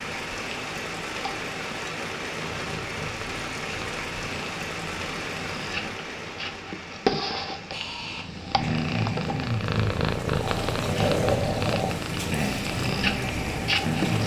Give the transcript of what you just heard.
(no speech)